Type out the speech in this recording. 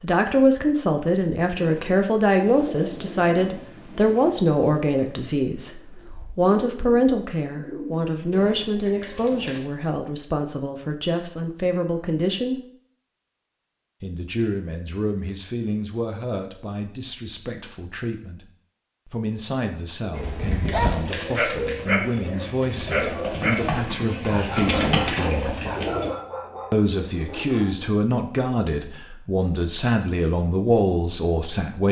The doctor was consulted and after a careful diagnosis decided there was no organic disease. Want of parental care, want of nourishment and exposure were held responsible for Jeff's unfavorable condition. In the jurymen's room, his feelings were hurt by disrespectful treatment. From inside the cell came the sound of bottling and women's voices and the patter of bare feet on the floor. Those of the accused who were not guarded wandered sadly along the walls or sat waiting